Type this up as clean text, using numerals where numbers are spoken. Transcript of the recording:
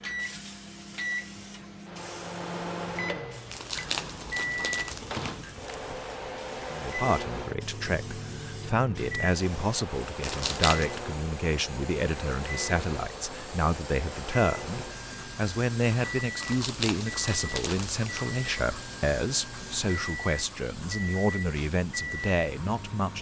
Part of the great trek found it as impossible to get into direct communication with the editor and his satellites, now that they had returned, as when they had been excusably inaccessible in Central Asia. As social questions and the ordinary events of the day, not much